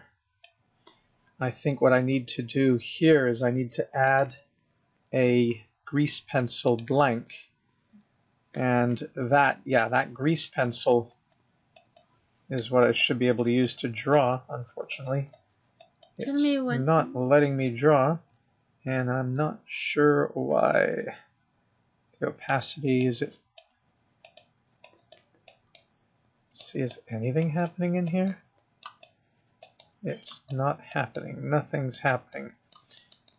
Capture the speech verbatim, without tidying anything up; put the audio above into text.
I think what I need to do here is I need to add a grease pencil blank. And that, yeah, that grease pencil is what I should be able to use to draw. Unfortunately, it's not letting me draw, and I'm not sure why. The opacity, is it? Let's see, is anything happening in here? It's not happening. Nothing's happening.